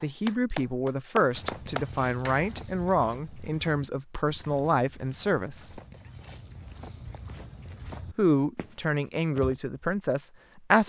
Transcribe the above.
The Hebrew people were the first to define right and wrong in terms of personal life and service. Who, turning angrily to the princess, asked